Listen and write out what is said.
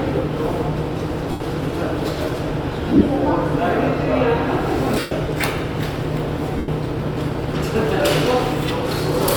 (no speech)